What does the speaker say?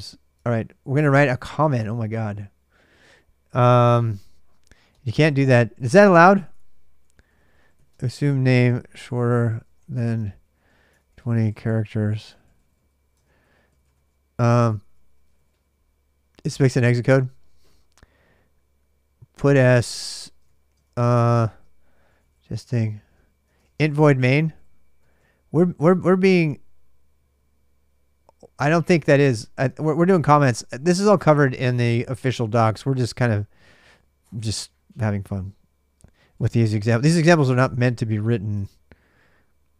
Oops. All right. We're going to write a comment. Oh my God. You can't do that. Is that allowed? Assume name shorter than 20 characters. This makes an exit code. Put s testing int void main. We're being. I don't think that is. We're doing comments. This is all covered in the official docs. We're just kind of just having fun with these examples. These examples are not meant to be written